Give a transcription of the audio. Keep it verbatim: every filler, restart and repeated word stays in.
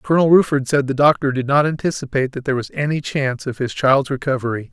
Colonel Rufford said the doctor did not anticipate that there was any chance of his child's recovery,